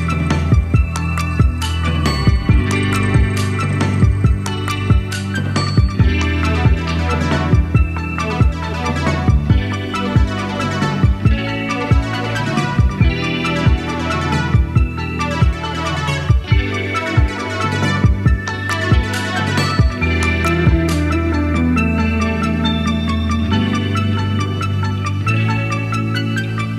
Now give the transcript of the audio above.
(no speech)